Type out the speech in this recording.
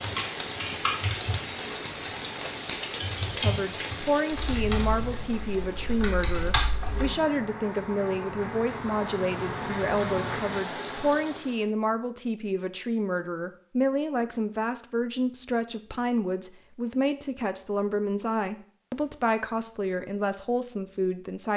Covered, pouring tea in the marble teepee of a tree murderer. We shuddered to think of Millie, with her voice modulated and her elbows covered, pouring tea in the marble teepee of a tree murderer. Millie, like some vast virgin stretch of pine woods, was made to catch the lumberman's eye, able to buy costlier and less wholesome food than